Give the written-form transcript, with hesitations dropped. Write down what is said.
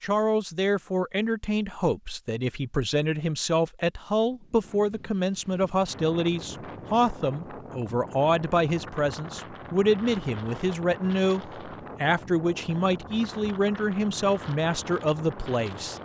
Charles therefore entertained hopes that if he presented himself at Hull before the commencement of hostilities, Hotham, overawed by his presence, would admit him with his retinue, after which he might easily render himself master of the place.